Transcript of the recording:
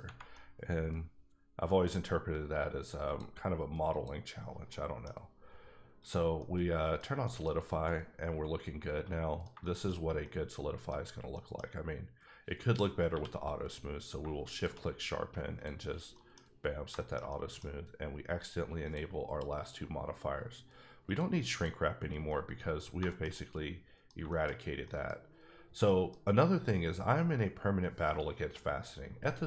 And I've always interpreted that as kind of a modeling challenge. I don't know. So we turn on Solidify and we're looking good. Now, this is what a good Solidify is going to look like. I mean, it could look better with the auto smooth. So we will shift click sharpen and just bam, set that auto smooth. And we accidentally enable our last two modifiers. We don't need shrink wrap anymore because we have basically eradicated that. So another thing is I'm in a permanent battle against faceting. At the